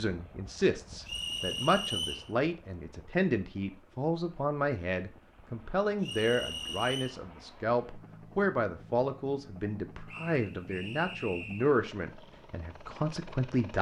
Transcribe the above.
Susan insists that much of this light and its attendant heat falls upon my head, compelling there a dryness of the scalp, whereby the follicles have been deprived of their natural nourishment and have consequently died.